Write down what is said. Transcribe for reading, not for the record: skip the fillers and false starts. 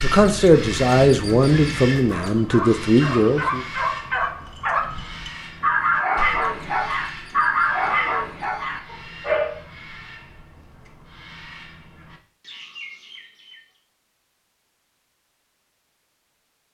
The concierge's eyes wandered from the man to the three girls.